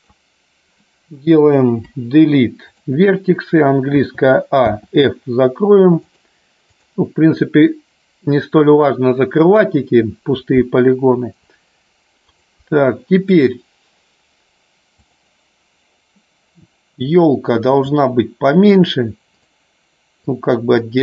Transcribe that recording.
Делаем Delete вертексы, английское A, F закроем. В принципе, не столь важно закрывать эти пустые полигоны. Так, теперь елка должна быть поменьше. Ну, как бы отдельно.